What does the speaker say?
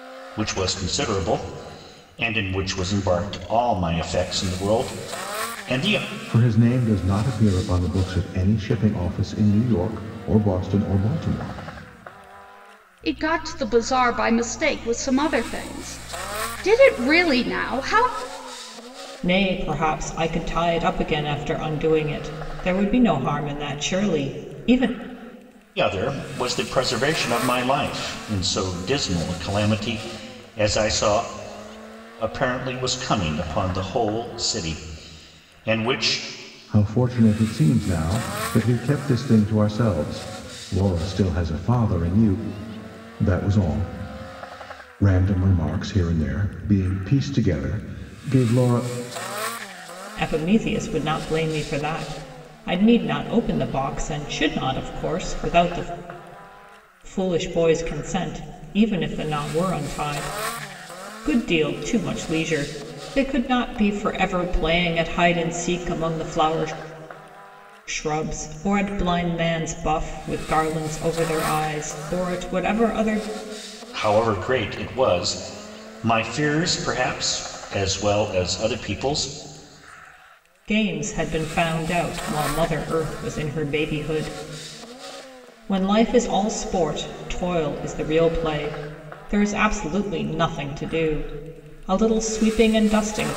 which was considerable, and in which was embarked all my effects in the world, and the... For his name does not appear upon the books of any shipping office in New York, or Boston, or Baltimore. It got to the bazaar by mistake with some other things. Did it really now? How... Nay, perhaps I could tie it up again after undoing it. There would be no harm in that, surely. Even... The other was the preservation of my life in so dismal a calamity as I saw apparently was coming upon the whole city, and which... How fortunate it seems now that we've kept this thing to ourselves. Laura still has a father in you. That was all. Random remarks here and there, being pieced together, gave Laura... Epimetheus would not blame me for that. I need not open the box, and should not, of course, without the foolish boy's consent, even if the knot were untied. Good deal too much leisure. They could not be forever playing at hide-and-seek among the flower shrubs, or at blind man's buff with garlands over their eyes, or at whatever other... However great it was, my fears, perhaps, as well as other people's, games had been found out while Mother Earth was in her babyhood. When life is all sport, toil is the real play. There is absolutely nothing to do. A little sweeping and dusting,